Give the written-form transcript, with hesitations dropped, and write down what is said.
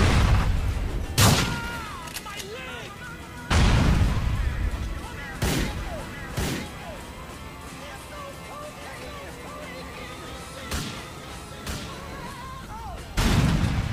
(no speech)